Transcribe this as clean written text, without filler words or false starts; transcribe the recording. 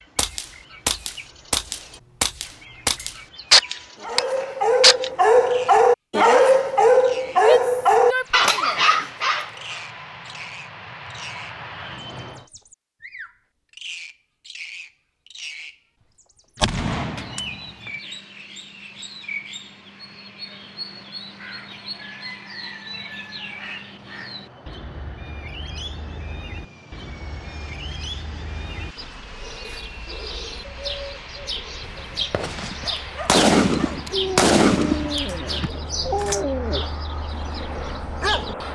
(no speech)